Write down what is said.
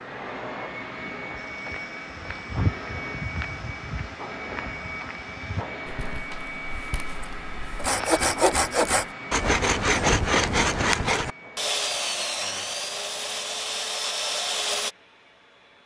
(no speech)